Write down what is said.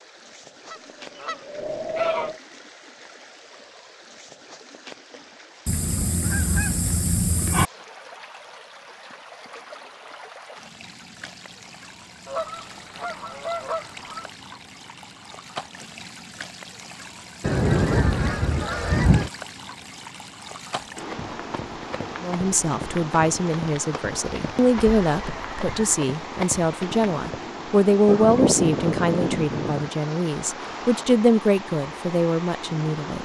Himself to advise him in his adversity. He given up, put to sea, and sailed for Genoa, where they were well received and kindly treated by the Genoese, which did them great good, for they were much in need of it.